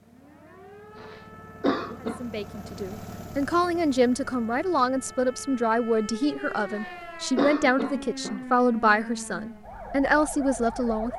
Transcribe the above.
There's some baking to do. And calling on Jim to come right along and split up some dry wood to heat her oven, she went down to the kitchen, followed by her son, and Elsie was left alone with